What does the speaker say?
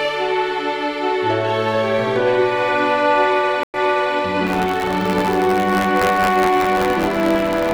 (no speech)